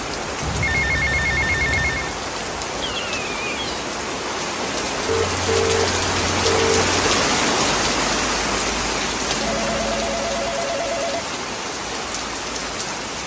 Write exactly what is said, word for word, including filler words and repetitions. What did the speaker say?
(no speech)